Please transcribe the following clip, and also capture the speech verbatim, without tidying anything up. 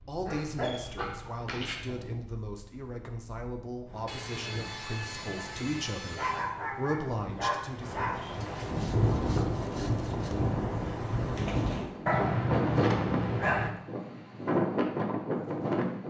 All these ministers, while they stood in the most irreconcilable opposition of principles to each other, were obliged to defend them.